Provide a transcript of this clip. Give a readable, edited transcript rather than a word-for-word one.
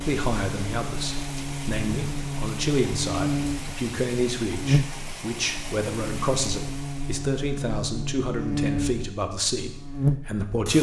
higher than the others, namely, on the Chilean side, the Pucallés Ridge, which, where the road crosses it, is 13,210 feet above the sea, and the Portillo